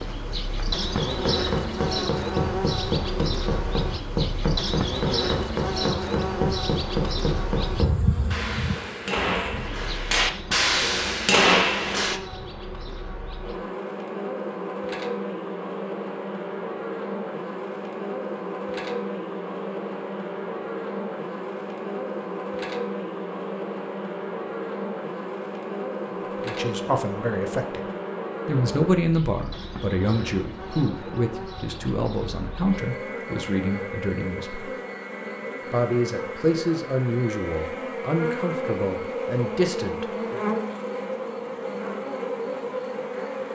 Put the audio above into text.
which is often very effective. There was nobody in the bar but a young Jew who, with his 2 elbows on the counter, was reading a dirty newspaper. Bobby's at places unusual, uncomfortable, and distant.